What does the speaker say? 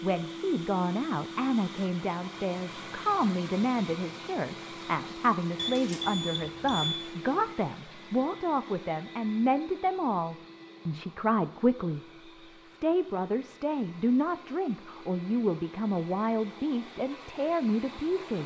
When he'd gone out, Anna came downstairs, calmly demanded his shirts, and, having the slavey under her thumb, got them, walked off with them, and mended them all. And she cried quickly, "Stay, brother, stay, do not drink, or you will become a wild beast and tear me to pieces."